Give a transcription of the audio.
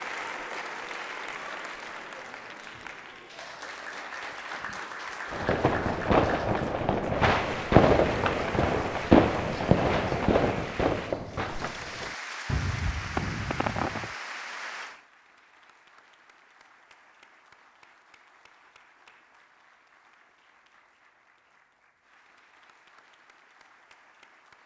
(no speech)